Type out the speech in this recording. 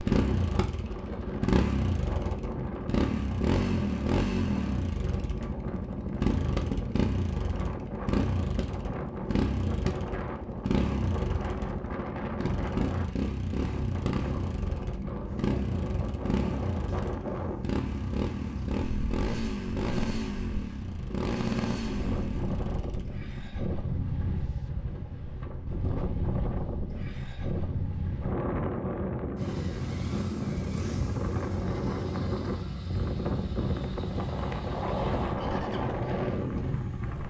(no speech)